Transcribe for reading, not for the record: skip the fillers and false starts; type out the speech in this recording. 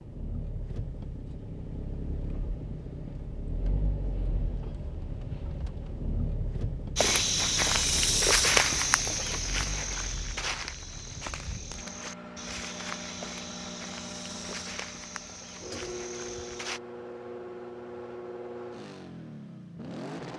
(no speech)